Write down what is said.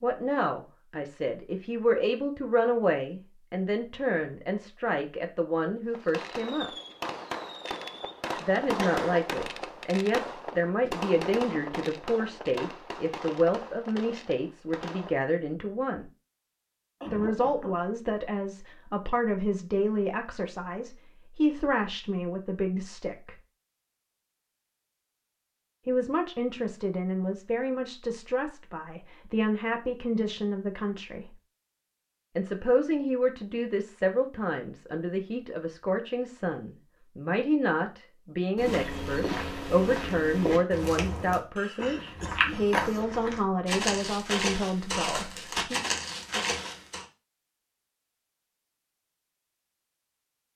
"What now," I said, "if he were able to run away, and then turn and strike at the one who first came up?" "That is not likely, and yet there might be a danger to the poor state if the wealth of many states were to be gathered into one." The result was that, as a part of his daily exercise, he thrashed me with the big stick. He was much interested in and was very much distressed by the unhappy condition of the country. "And supposing he were to do this several times under the heat of a scorching sun, might he not, being an expert, overturn more than one stout personage?" Hayfields on holidays, I was often compelled to go.